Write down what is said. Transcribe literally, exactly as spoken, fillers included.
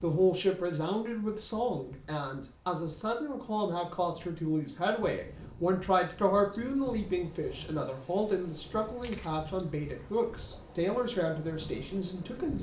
The whole ship resounded with song, and, as a sudden calm had caused her to lose headway, one tried to harpoon the leaping fish, another halted the struggling catch on baited hooks. Sailors ran to their stations and took in